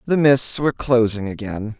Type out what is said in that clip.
The mists were closing again.